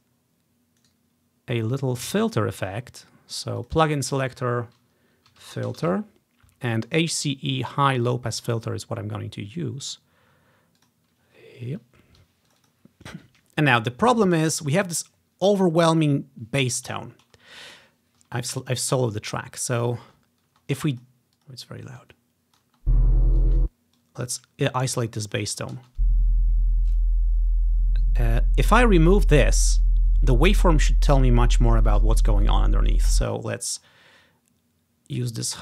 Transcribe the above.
a little filter effect. So plugin selector, filter, and HCE high low pass filter is what I'm going to use. Yep. And now the problem is we have this overwhelming bass tone. I've soloed the track. So if we, oh, it's very loud. Let's isolate this bass tone. If I remove this, the waveform should tell me much more about what's going on underneath. So let's use this